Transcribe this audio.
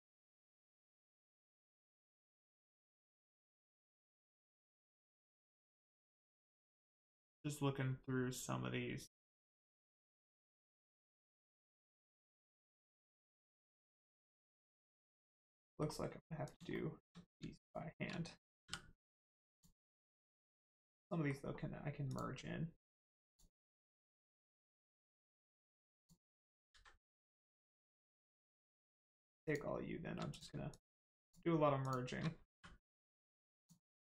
Just looking through some of these. Looks like I'm gonna have to do these by hand. Some of these though I can merge in. Take all of you then. I'm just gonna do a lot of merging.